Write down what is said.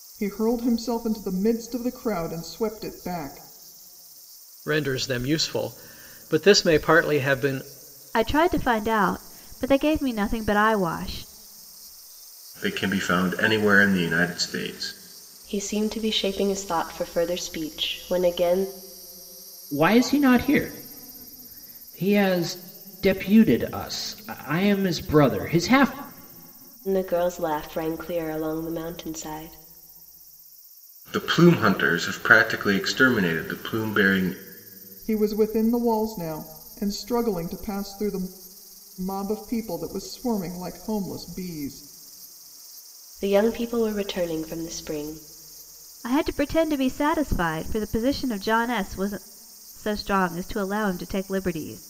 He hurled himself into the midst of the crowd and swept it back. Renders them useful, but this may partly have been... I tried to find out, but they gave me nothing but eyewash. It can be found anywhere in the United States. He seemed to be shaping his thought for further speech, when again... Why is he not here? He has deputed us. I am his brother, his half... And the girl's laugh rang clear along the mountainside. The plume hunters have practically exterminated the plume-bearing... He was within the walls now, and struggling to pass through the mob of people that was swarming like homeless bees. The young people were returning from the spring. I had to pretend to be satisfied, for the position of John S. wasn't so strong as to allow him to take liberties.